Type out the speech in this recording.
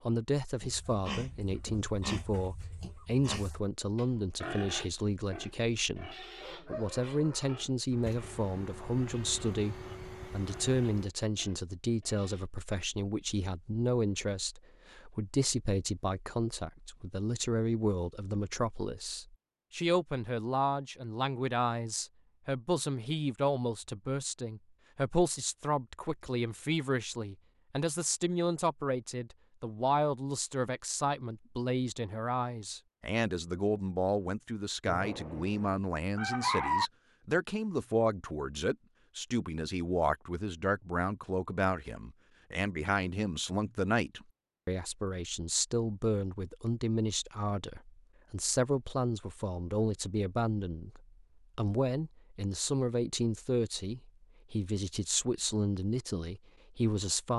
On the death of his father in 1824, Ainsworth went to London to finish his legal education, but whatever intentions he may have formed of humdrum study and determined attention to the details of a profession in which he had no interest, were dissipated by contact with the literary world of the metropolis. She opened her large and languid eyes, her bosom heaved almost to bursting, her pulses throbbed quickly and feverishly, and as the stimulant operated, the wild lustre of excitement blazed in her eyes. And as the golden ball went through the sky to gleam on lands and cities, there came the fog towards it, stooping as he walked with his dark brown cloak about him, and behind him slunk the night. Aspirations still burned with undiminished ardour, and several plans were formed only to be abandoned. And when, in the summer of 1830, he visited Switzerland and Italy, he was as far